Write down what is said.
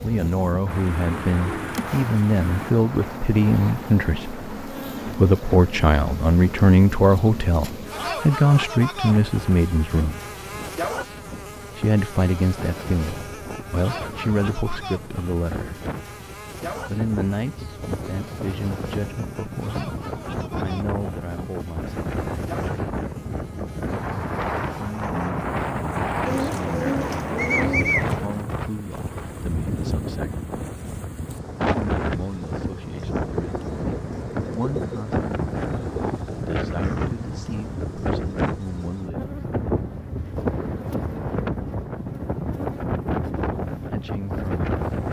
Leonora, who had been even then filled with pity and interest for the poor child, on returning to our hotel, had gone straight to Mrs. Maiden's room. She had to fight against that feeling. Well, she read the postscript of the letter. But in the nights, with that vision of judgment before me, I know that I hold myself. Too long to make some sacrifice. The Matrimonial Association agreed to me. One consequence, the desire to deceive the person with whom one lives. Etching from